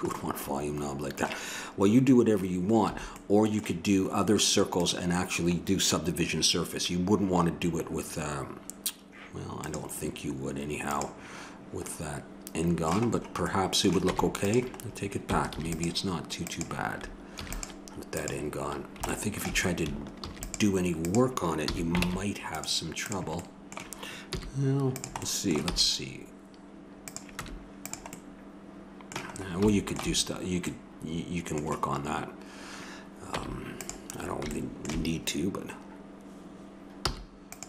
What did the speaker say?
want volume knob like that. Well, you do whatever you want, or you could do other circles and actually do subdivision surface. You wouldn't want to do it with, well, I don't think you would anyhow with that N-gon, but perhaps it would look okay. I take it back. Maybe it's not too bad with that N-gon. I think if you tried to do any work on it, you might have some trouble. Well, let's see. Well, you could do stuff. You can work on that. I don't really need to, but